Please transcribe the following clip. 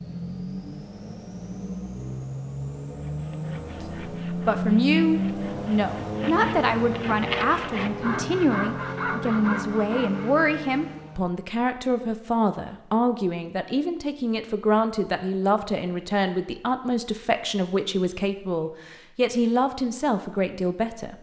But from you, no. Not that I would run after him continually, get in his way and worry him. Upon the character of her father, arguing that even taking it for granted that he loved her in return with the utmost affection of which he was capable, yet he loved himself a great deal better.